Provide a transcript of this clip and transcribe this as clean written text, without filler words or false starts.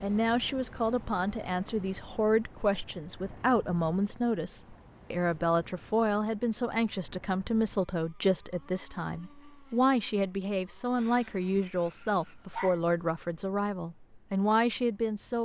and now she was called upon to answer these horrid questions without a moment's notice. Arabella Trefoil had been so anxious to come to Mistletoe just at this time. Why she had behaved so unlike her usual self before Lord Rufford's arrival, and why she had been so